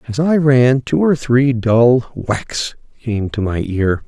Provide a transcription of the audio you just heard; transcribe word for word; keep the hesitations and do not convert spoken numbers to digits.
As I ran, two or three dull whacks came to my ear.